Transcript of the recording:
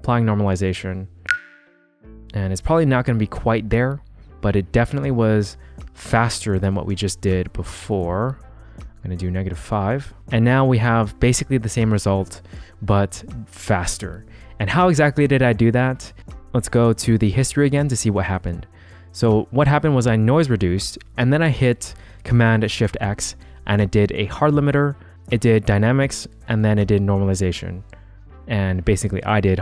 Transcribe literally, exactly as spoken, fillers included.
applying normalization, and it's probably not going to be quite there, but it definitely was faster than what we just did before. I'm going to do negative five, and now we have basically the same result, but faster. And how exactly did I do that? Let's go to the history again to see what happened. So what happened was I noise reduced, and then I hit Command Shift X, and it did a hard limiter, it did dynamics, and then it did normalization. And basically I did